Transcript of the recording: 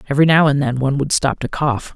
Every now and then one would stop to cough.